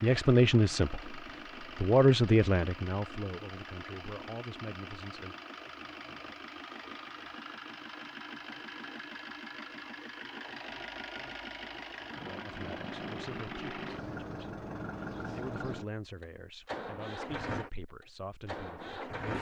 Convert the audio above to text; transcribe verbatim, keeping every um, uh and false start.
The explanation is simple. The waters of the Atlantic now flow over the country where all this magnificence and They were the first land surveyors, and on a species of paper, soft and beautiful,